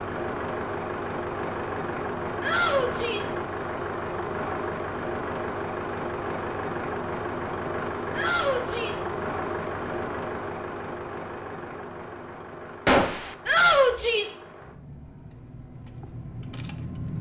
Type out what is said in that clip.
Oh, jeez! Oh, jeez! Oh, jeez!